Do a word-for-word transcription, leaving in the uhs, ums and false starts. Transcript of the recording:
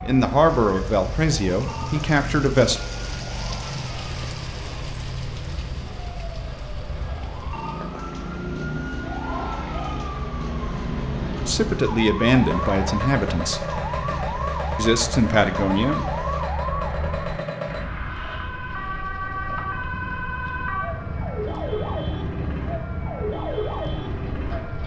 In the harbor of Valparaiso, he captured a vessel. Precipitately abandoned by its inhabitants. Exists in Patagonia.